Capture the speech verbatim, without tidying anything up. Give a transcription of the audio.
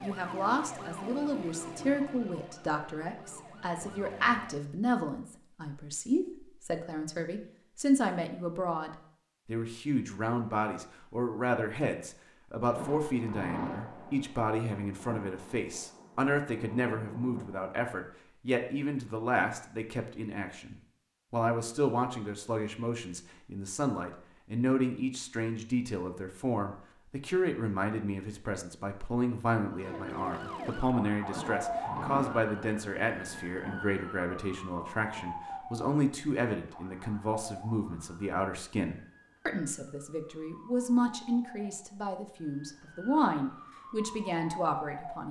You have lost as little of your satirical wit, Doctor X, as of your active benevolence, I perceive, said Clarence Hervey, since I met you abroad. They were huge round bodies, or rather heads, about four feet in diameter, each body having in front of it a face. On Earth they could never have moved without effort, yet even to the last they kept in action. While I was still watching their sluggish motions in the sunlight, and noting each strange detail of their form, the curate reminded me of his presence by pulling violently at my arm. The pulmonary distress caused by the denser atmosphere and greater gravitational attraction was only too evident in the convulsive movements of the outer skin. The importance of this victory was much increased by the fumes of the wine, which began to operate upon